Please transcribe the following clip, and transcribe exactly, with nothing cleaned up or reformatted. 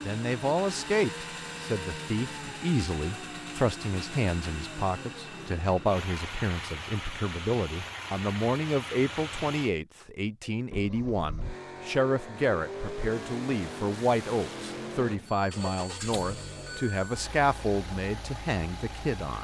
"Then they've all escaped," said the thief, easily, thrusting his hands in his pockets to help out his appearance of imperturbability. On the morning of April twenty-eighth, eighteen eighty-one, Sheriff Garrett prepared to leave for White Oaks, thirty-five miles north, to have a scaffold made to hang the kid on.